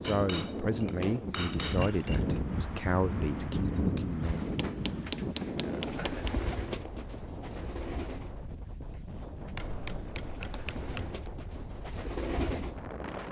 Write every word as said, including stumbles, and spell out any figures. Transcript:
So, presently, we decided that it was cowardly to keep looking normal.